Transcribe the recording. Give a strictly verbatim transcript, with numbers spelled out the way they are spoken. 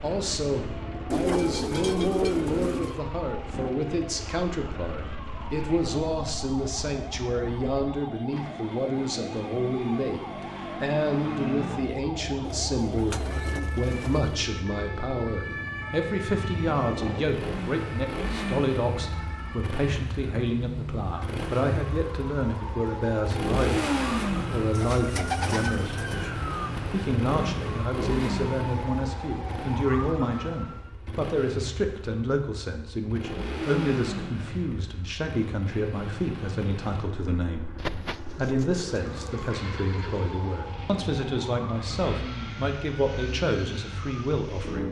Also, I was no more Lord of the Heart, for with its counterpart, it was lost in the sanctuary yonder beneath the waters of the holy lake, and with the ancient symbol went much of my power. Every fifty yards a yoke of great-necked, stolid oxen were patiently hailing at the plough, but I had yet to learn if it were a bare survival or a lively, generous fish. Speaking largely, I was in the Saverne of Montesquieu, enduring all my journey. But there is a strict and local sense in which only this confused and shaggy country at my feet has any title to the name. And in this sense, the peasantry employ the word. Chance visitors like myself might give what they chose as a free will offering.